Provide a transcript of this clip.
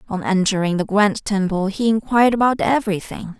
On entering the Grand Temple, he inquired about everything.